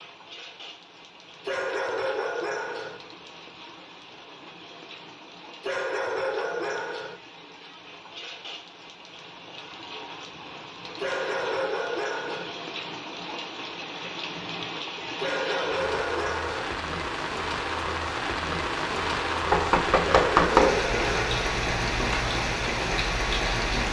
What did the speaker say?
(no speech)